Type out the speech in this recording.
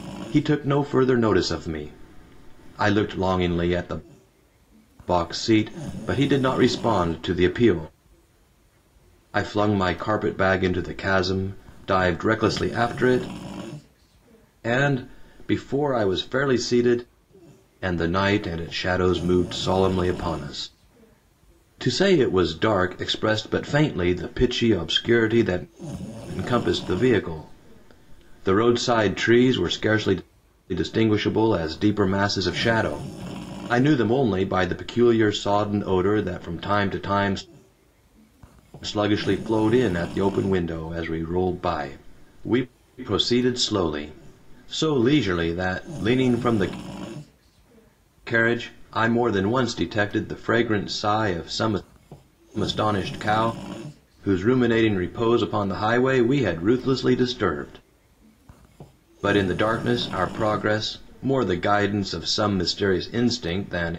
He took no further notice of me. I looked longingly at the box seat, but he did not respond to the appeal. I flung my carpet bag into the chasm, dived recklessly after it, and, before I was fairly seated, and the night and its shadows moved solemnly upon us. To say it was dark expressed but faintly the pitchy obscurity that encompassed the vehicle. The roadside trees were scarcely distinguishable as deeper masses of shadow. I knew them only by the peculiar sodden odor that from time to time sluggishly flowed in at the open window as we rolled by. We proceeded slowly, so leisurely that, leaning from the carriage, I more than once detected the fragrant sigh of some astonished cow, whose ruminating repose upon the highway we had ruthlessly disturbed. But in the darkness our progress, more the guidance of some mysterious instinct than